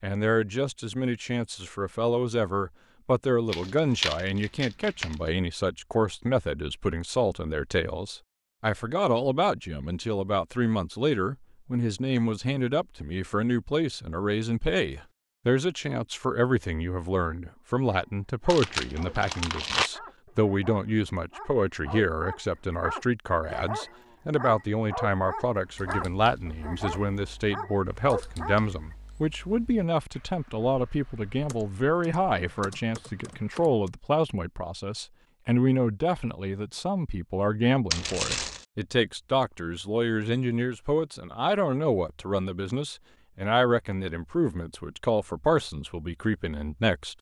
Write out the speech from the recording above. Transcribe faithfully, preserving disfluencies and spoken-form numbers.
and there are just as many chances for a fellow as ever, but they're a little gun-shy, and you can't catch them by any such coarse method as putting salt in their tails. I forgot all about Jim until about three months later, when his name was handed up to me for a new place and a raise in pay. There's a chance for everything you have learned, from Latin to poetry, in the packing business, though we don't use much poetry here except in our streetcar ads, and about the only time our products are given Latin names is when this state board of health condemns them, which would be enough to tempt a lot of people to gamble very high for a chance to get control of the plasmoid process, and we know definitely that some people are gambling for it. It takes doctors, lawyers, engineers, poets, and I don't know what to run the business, and I reckon that improvements which call for Parsons will be creeping in next.